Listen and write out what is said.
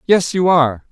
Yes, you are.